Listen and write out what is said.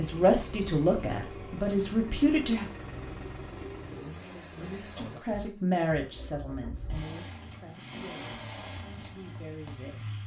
is rusty to look at, but is reputed to have aristocratic marriage settlements and aristocratic gifts, and to be very rich.